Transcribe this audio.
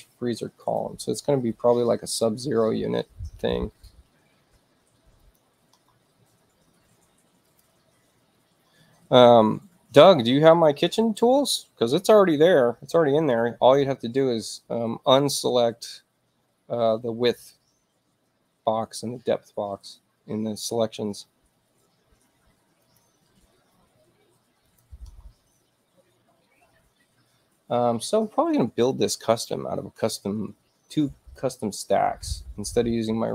freezer column. So it's going to be probably like a sub-zero unit thing. Doug, do you have my kitchen tools? Because it's already there. It's already in there. All you'd have to do is unselect the width box and the depth box in the selections. So I'm probably going to build this custom out of two custom stacks instead of using my